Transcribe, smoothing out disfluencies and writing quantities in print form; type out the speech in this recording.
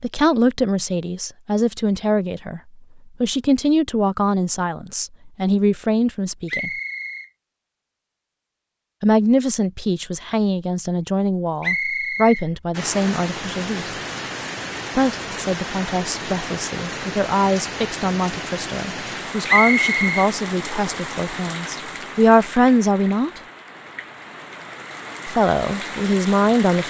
The Count looked at Mercedes, as if to interrogate her, but she continued to walk on in silence, and he refrained from speaking. A magnificent peach was hanging against an adjoining wall, ripened by the same artificial heat. "But," said the Countess breathlessly, with her eyes fixed on Monte Cristo, whose arm she convulsively pressed with both hands, "we are friends, are we not?" The fellow, with his mind on the